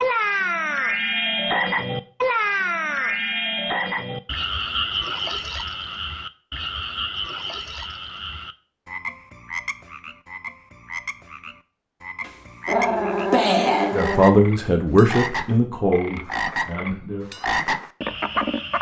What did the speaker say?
Their fathers had worshipped in the cold, and their